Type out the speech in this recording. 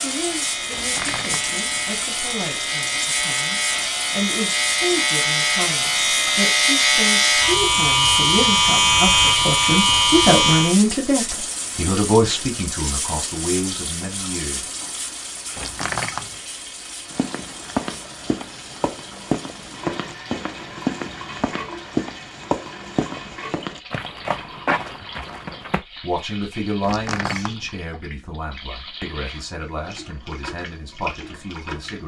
Here's the notification as the follow-up account, and is stated in comments that she spends 2 times the income of the fortune without running into debt. He heard a voice speaking to him across the waves of many years. Watching the figure lying in the green chair beneath the lamplight. "Cigarette," he said at last, and put his hand in his pocket to feel for the cigarette.